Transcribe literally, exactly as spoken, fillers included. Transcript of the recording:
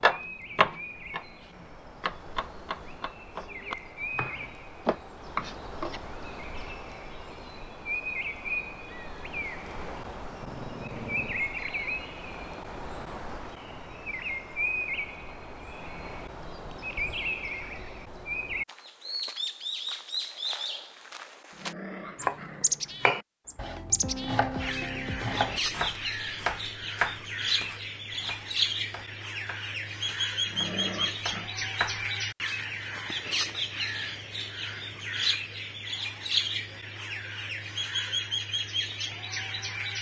(no speech)